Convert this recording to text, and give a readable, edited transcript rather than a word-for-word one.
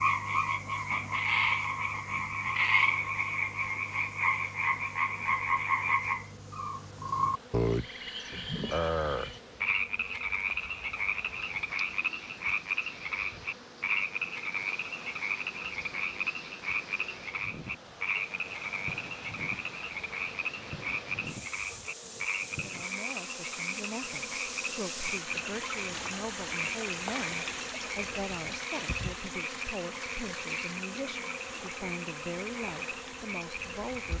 The virtuous, noble, and holy men, as that ourselves will produce poets, painters, and musicians who find the very life the most vulgar